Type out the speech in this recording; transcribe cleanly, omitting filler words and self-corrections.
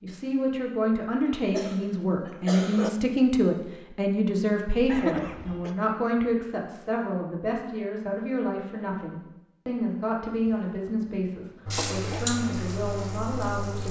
You see, what you're going to undertake means work, and it means sticking to it, and you deserve pay for it, and we're not going to accept several of the best years out of your life for nothing. Everything has got to be on a business basis, or the terms of the will will not allow me to